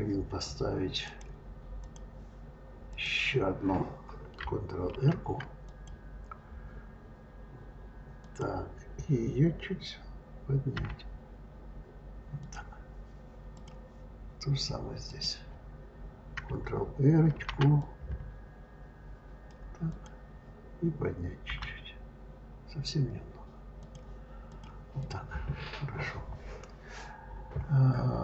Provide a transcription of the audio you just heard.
Поставить еще одну Ctrl-R. Так, и ее чуть поднять. Вот так. То же самое здесь. Ctrl-R. Так, и поднять чуть-чуть. Совсем немного. Вот так. Хорошо.